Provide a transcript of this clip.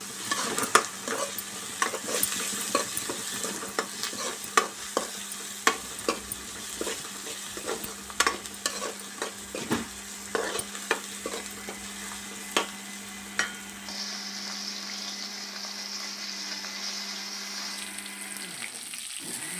(no speech)